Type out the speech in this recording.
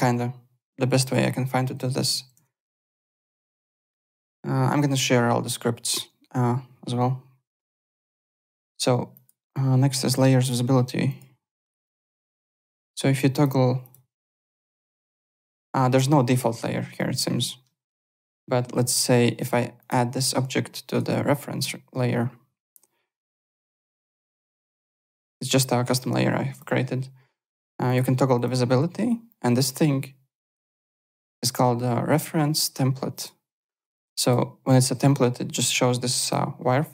kinda the best way I can find to do this. I'm gonna share all the scripts as well. So next is layers visibility. So if you toggle, there's no default layer here, it seems. But let's say if I add this object to the reference layer, it's just a custom layer I've created. You can toggle the visibility, and this thing is called a reference template. So when it's a template, it just shows this wireframe.